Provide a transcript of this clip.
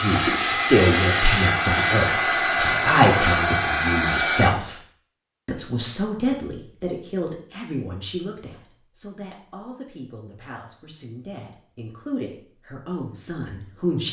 Please spill your pants on Earth till I come get you myself. It was so deadly that it killed everyone she looked at, so that all the people in the palace were soon dead, including her own son, whom she